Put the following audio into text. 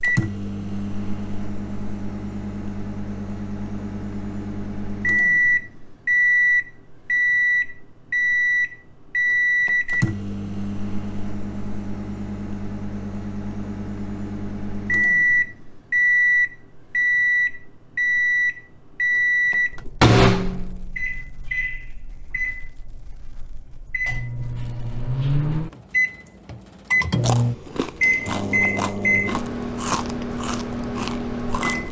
(no speech)